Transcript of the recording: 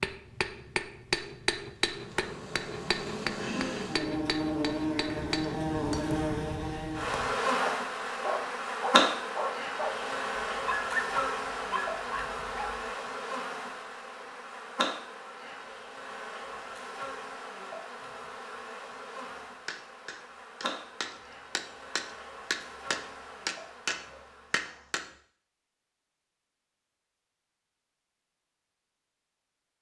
(no speech)